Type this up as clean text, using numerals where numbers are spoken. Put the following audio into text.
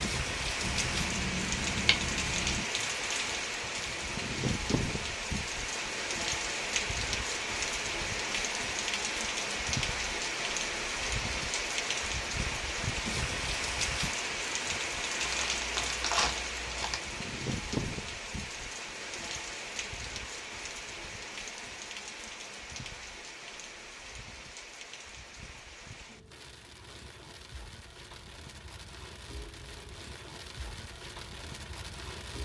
(no speech)